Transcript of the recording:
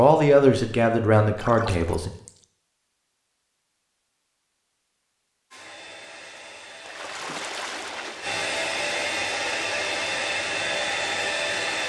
All the others had gathered round the card tables.